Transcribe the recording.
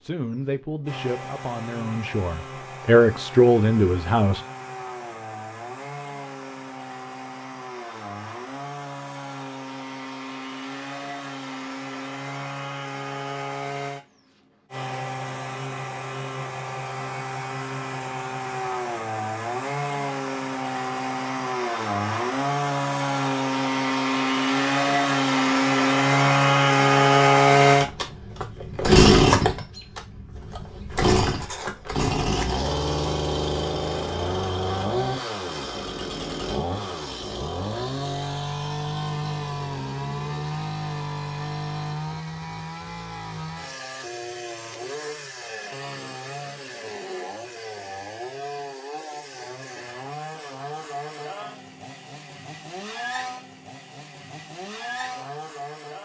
Soon they pulled the ship up on their own shore. Eric strolled into his house.